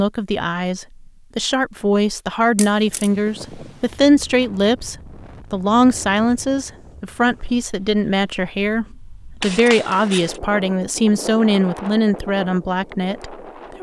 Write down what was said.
look of the eyes, the sharp voice, the hard knotty fingers, the thin straight lips, the long silences, the front piece that didn't match her hair, the very obvious parting that seemed sewn in with linen thread on black net.